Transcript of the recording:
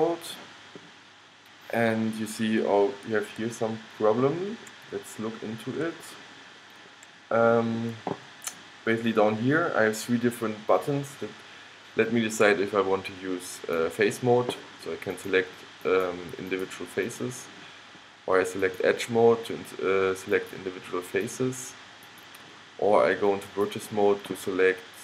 and you see, oh, you have here some problem. Let's look into it. Basically down here I have 3 different buttons that let me decide if I want to use face mode, so I can select individual faces, or I select edge mode to select individual faces, or I go into purchase mode to select